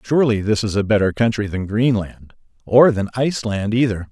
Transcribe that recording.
Surely this is a better country than Greenland, or than Iceland either.